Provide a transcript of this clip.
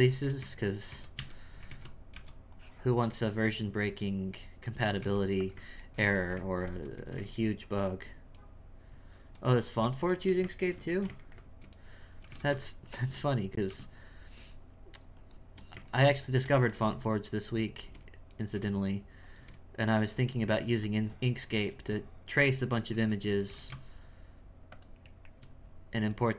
releases, because who wants a version breaking compatibility error or a huge bug? Oh, is FontForge using Escape too? That's funny, because I actually discovered FontForge this week, incidentally, and I was thinking about using Inkscape to trace a bunch of images and import